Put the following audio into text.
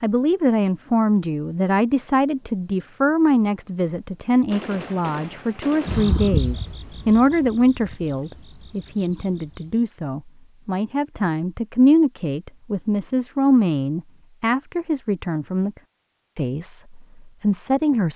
I believe that I informed you that I decided to defer my next visit to 10 Acres Lodge for 2 or 3 days, in order that Winterfield, if he intended to do so, might have time to communicate with Mrs. Romaine after his return from the face, and setting her